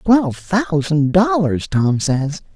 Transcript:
$12,000, Tom says.